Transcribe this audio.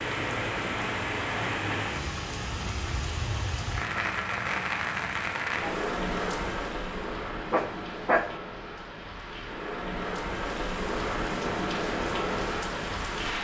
(no speech)